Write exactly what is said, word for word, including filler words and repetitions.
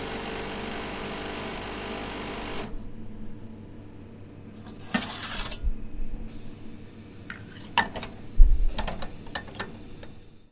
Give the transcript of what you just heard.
(no speech)